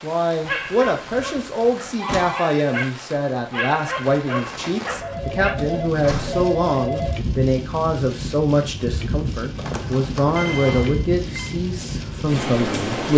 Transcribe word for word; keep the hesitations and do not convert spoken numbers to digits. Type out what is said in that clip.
"Why, what a precious old sea calf I am," he said at last, wiping his cheeks. The captain, who had so long been a cause of so much discomfort, was gone where the wicked cease from troubling.